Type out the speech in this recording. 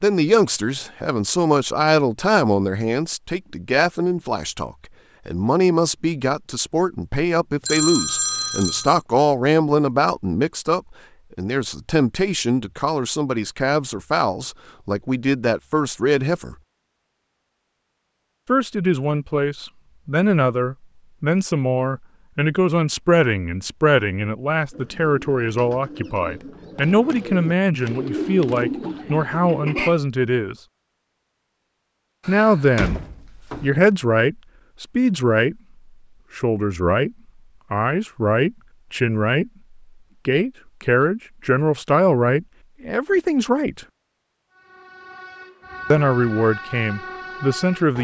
Then the youngsters, having so much idle time on their hands, take to gaffing and flash talk, and money must be got to sport and pay up if they lose, and the stock all rambling about and mixed up, and there's the temptation to collar somebody's calves or fowls, like we did that first red heifer. First it is one place, then another, then some more, and it goes on spreading, and at last the territory is all occupied, and nobody can imagine what you feel like, nor how unpleasant it is. Now then, your head's right, speed's right, shoulders right, eyes right, chin right, gait, carriage, general style right, everything's right. Then our reward came. The center of the